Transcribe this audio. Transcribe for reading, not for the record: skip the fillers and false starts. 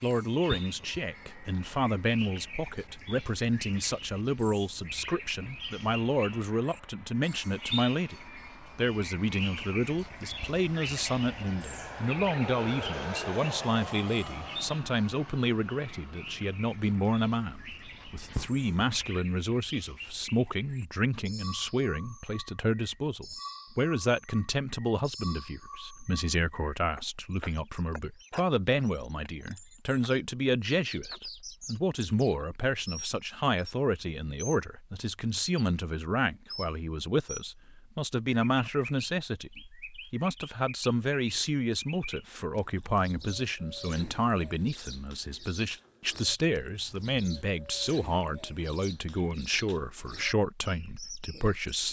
Lord Loring's cheque in Father Benwell's pocket, representing such a liberal subscription that my lord was reluctant to mention it to my lady. There was the reading of the riddle, as plain as the sun at noonday. In the long dull evenings, the once lively lady sometimes openly regretted that she had not been born a man. With the three masculine resources of smoking, drinking, and swearing placed at her disposal. "Where is that contemptible husband of yours?" Mrs. Eyrecourt asked, looking up from her book. "Father Benwell, my dear, turns out to be a Jesuit, and what is more, a person of such high authority in the order, that his concealment of his rank, while he was with us, must have been a matter of necessity. He must have had some very serious motive for occupying a position so entirely beneath him as his position." The stairs, the men begged so hard to be allowed to go on shore for a short time to purchase